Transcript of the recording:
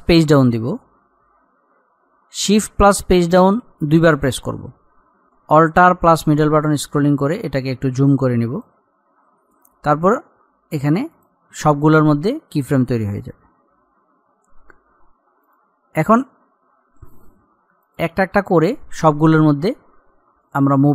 Page down দিব, shift plus page down দুইবার press করব, alter plus middle button scrolling করে এটাকে একটু জুম করে নিব, তারপর এখানে সবগুলোর মধ্যে কিফ্রেম তৈরি হয়ে যাবে। এখন একটা একটা করে সবগুলোর মধ্যে আমরা